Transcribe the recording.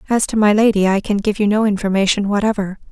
As to my lady, I can give you no information whatever.